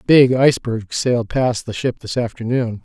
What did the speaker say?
Big icebergs sailed past the ship this afternoon.